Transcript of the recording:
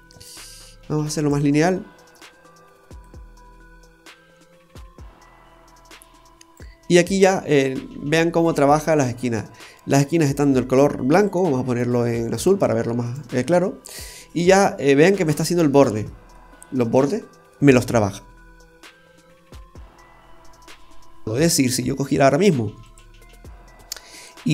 Vamos a hacerlo más lineal. Y aquí ya vean cómo trabaja las esquinas. Las esquinas están del color blanco, vamos a ponerlo en azul para verlo más claro. Y ya vean que me está haciendo el borde. Los bordes me los trabaja. Es decir, si yo cogiera ahora mismo